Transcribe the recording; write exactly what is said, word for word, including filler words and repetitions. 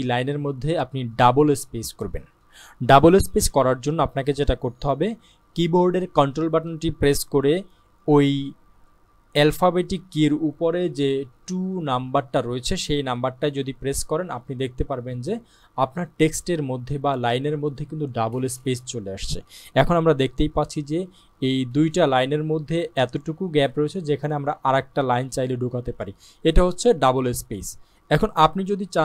লাইনের মধ্যে আপনি ডাবল স্পেস করবেন। ডাবল স্পেস করার জন্য আপনাকে যেটা করতে হবে, কিবোর্ডের কন্ট্রোল বাটনটি প্রেস করে ওই অ্যালফাবেটিক কির উপরে যে টু নাম্বারটা রয়েছে সেই নাম্বারটায় যদি প্রেস করেন আপনি দেখতে পারবেন যে আপনার টেক্সটের মধ্যে বা লাইনের মধ্যে কিন্তু ডাবল স্পেস চলে আসছে। এখন আমরা দেখতেই পাচ্ছি যে এই দুইটা লাইনের মধ্যে এতটুকু গ্যাপ রয়েছে যেখানে আমরা আরেকটা লাইন চাইলে ঢোকাতে পারি, এটা হচ্ছে ডাবল স্পেস। এখন আপনি যদি চান